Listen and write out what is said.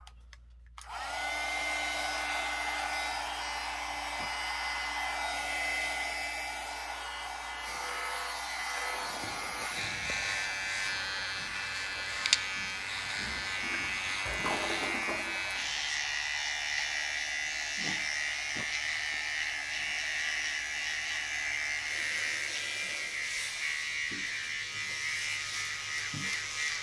(no speech)